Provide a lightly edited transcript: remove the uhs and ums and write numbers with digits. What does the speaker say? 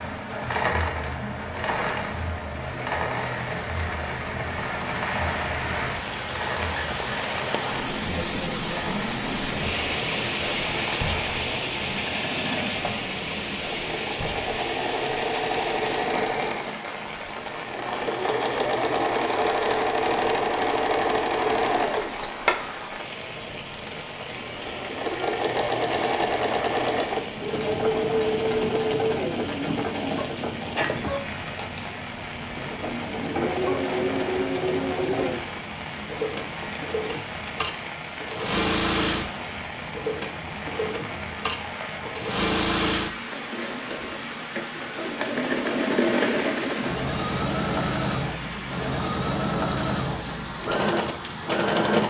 (no speech)